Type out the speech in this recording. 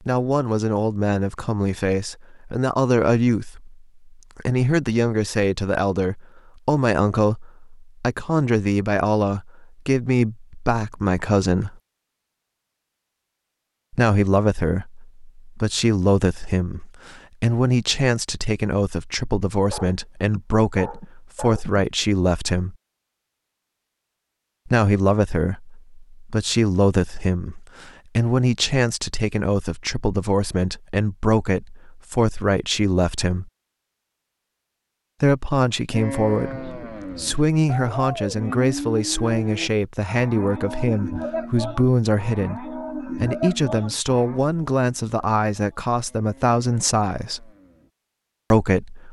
Now one was an old man of comely face, and the other a youth. And he heard the younger say to the elder, O my uncle, I conjure thee by Allah, give me back my cousin. Now he loveth her, but she loatheth him. And when he chanced to take an oath of triple divorcement, and broke it, forthright she left him. Now he loveth her, but she loatheth him. And when he chanced to take an oath of triple divorcement, and broke it, forthright she left him. Thereupon she came forward, swinging her haunches and gracefully swaying a shape the handiwork of him whose boons are hidden, and each of them stole one glance of the eyes that cost them 1,000 sighs. Broke it,